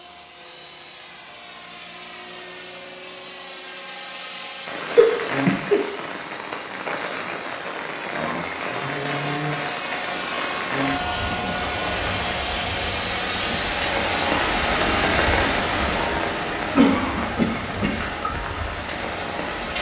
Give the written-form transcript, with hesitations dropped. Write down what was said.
(no speech)